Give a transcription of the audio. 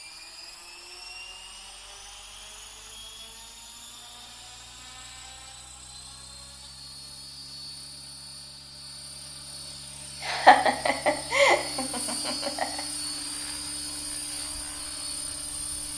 (no speech)